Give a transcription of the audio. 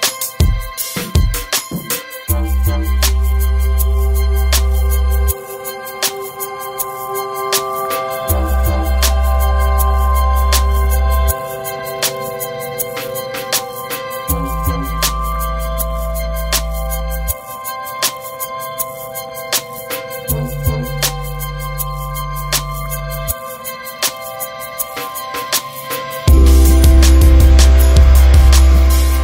(no speech)